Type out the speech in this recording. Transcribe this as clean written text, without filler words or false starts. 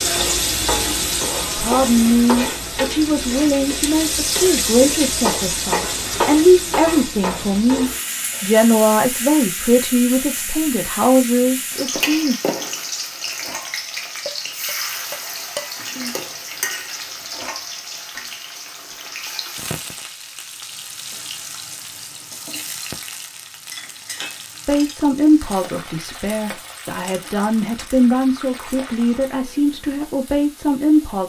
Pardon me, but he was willing to make a still greater sacrifice, and leave everything for me. Genoa is very pretty with its painted houses, its trees. By some impulse of despair, I had done had been run so quickly that I seemed to have obeyed some impulse